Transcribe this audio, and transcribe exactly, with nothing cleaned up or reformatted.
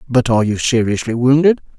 But are you seriously wounded?